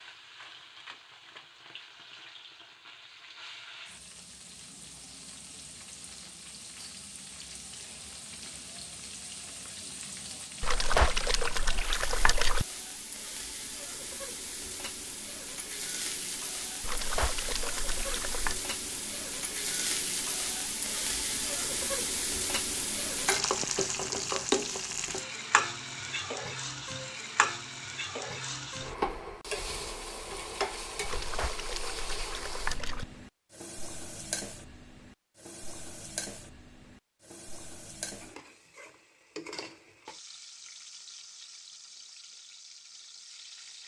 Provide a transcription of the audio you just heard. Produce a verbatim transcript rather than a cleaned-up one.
(no speech)